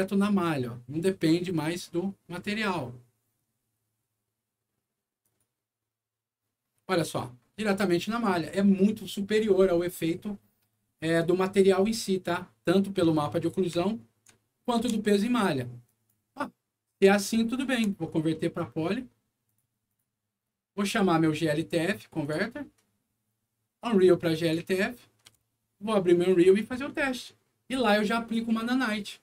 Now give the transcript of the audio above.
na malha, ó. Não depende mais do material. Olha só, diretamente na malha. É muito superior ao efeito do material em si, tá? Tanto pelo mapa de oclusão, quanto do peso em malha. Se é assim, tudo bem. Vou converter para poly. Vou chamar meu GLTF, converter. Unreal para GLTF. Vou abrir meu Unreal e fazer o teste. E lá eu já aplico uma nanite.